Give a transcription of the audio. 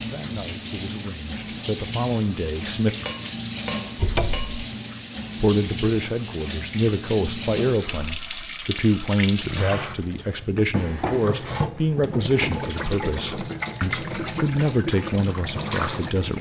That night it was arranged that the following day Smith boarded the British headquarters near the coast by aeroplane, the 2 planes attached to the expeditionary force being requisitioned for the purpose. It would never take one of us across the desert